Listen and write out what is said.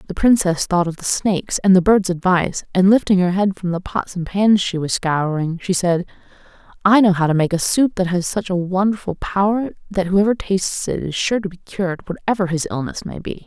The princess thought of the snakes and the bird's advice, and lifting her head from the pots and pans she was scouring, she said, "I know how to make a soup that has such a wonderful power that whoever tastes it is sure to be cured, whatever his illness may be."